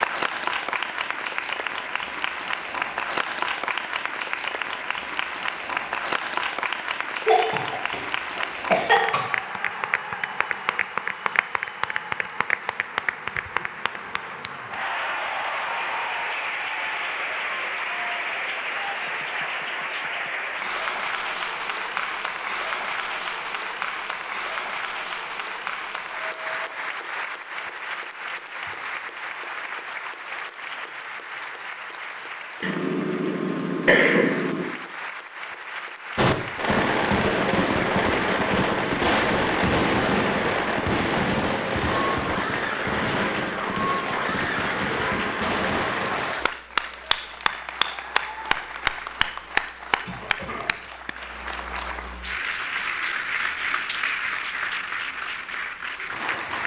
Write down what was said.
(no speech)